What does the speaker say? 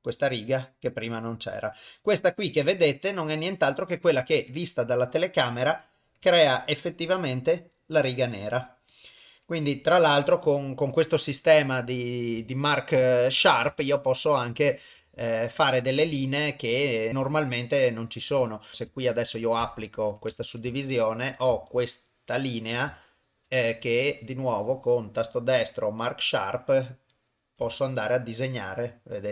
questa riga che prima non c'era. Questa qui che vedete non è nient'altro che quella che, vista dalla telecamera, crea effettivamente la riga nera. Quindi tra l'altro con questo sistema di Mark Sharp io posso anche fare delle linee che normalmente non ci sono. Se qui adesso io applico questa suddivisione, ho questa linea che di nuovo con tasto destro Mark Sharp posso andare a disegnare, vedete?